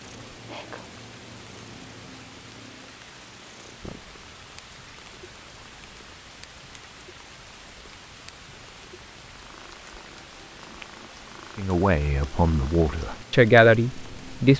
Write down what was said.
Ecco. Away upon the water. Gallery. This